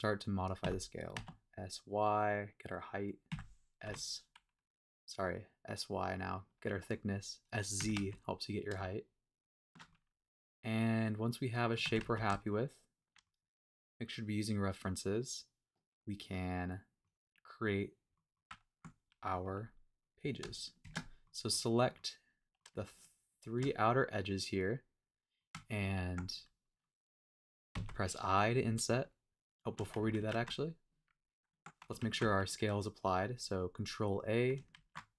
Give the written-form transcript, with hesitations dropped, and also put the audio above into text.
start to modify the scale. SY, get our height. SY now, get our thickness. SZ helps you get your height. And once we have a shape we're happy with, make sure to be using references. We can create our pages. So select the 3 outer edges here and press I to inset. Oh, before we do that actually, let's make sure our scale is applied. So Control A,